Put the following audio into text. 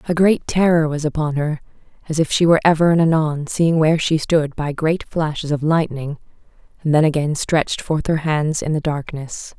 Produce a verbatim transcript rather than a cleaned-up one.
A great terror was upon her, as if she were ever and anon seeing where she stood by great flashes of lightning, and then again stretched forth her hands in the darkness.